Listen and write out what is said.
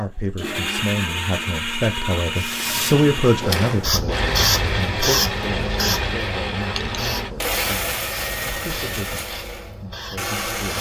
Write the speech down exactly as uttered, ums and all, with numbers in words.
Our papers from Smolny had no effect, however, so we approached another prototype.